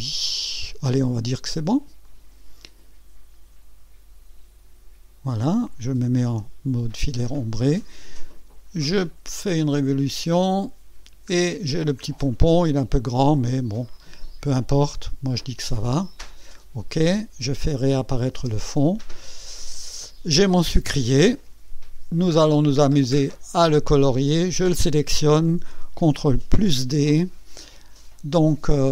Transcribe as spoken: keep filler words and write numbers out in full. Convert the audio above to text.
Allez, on va dire que c'est bon. Voilà, je me mets en mode filaire ombré. Je fais une révolution et j'ai le petit pompon, il est un peu grand, mais bon, peu importe, moi je dis que ça va. Ok, je fais réapparaître le fond. J'ai mon sucrier. Nous allons nous amuser à le colorier. Je le sélectionne, contrôle plus D. Donc, euh,